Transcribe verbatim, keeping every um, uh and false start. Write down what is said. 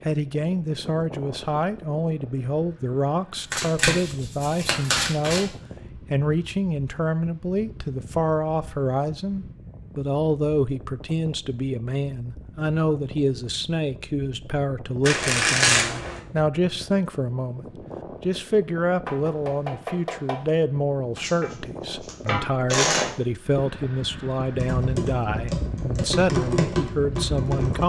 Had he gained this arduous height only to behold the rocks carpeted with ice and snow and reaching interminably to the far-off horizon? But although he pretends to be a man, I know that he is a snake who has power to look like a man. Now just think for a moment. Just figure up a little on the future dead moral certainties. I'm tired that he felt he must lie down and die, and suddenly he heard someone call.